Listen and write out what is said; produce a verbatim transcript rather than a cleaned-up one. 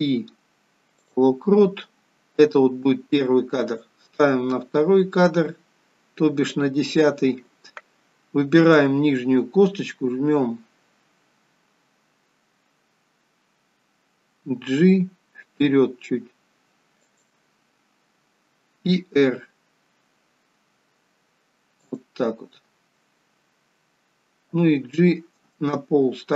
и флокрут. Это вот будет первый кадр. Ставим на второй кадр, то бишь на десятый. Выбираем нижнюю косточку, жмем G, вперед чуть, и R. Вот так вот. Ну и G на пол ставим.